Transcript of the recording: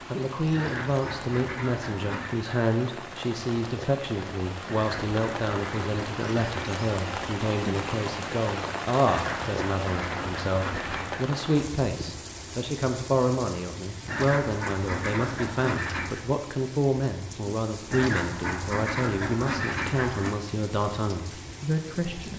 And the queen advanced to meet the messenger, whose hand she seized affectionately whilst he knelt down and presented a letter to her, contained in a case of gold. "Ah," says Mazarin to himself, "what a sweet face! Does she come to borrow money of me? Well then, my lord, they must be found. But what can 4 men, or rather 3 men do? For I tell you, you must not count on Monsieur d'Artagnan." "Good Christian,"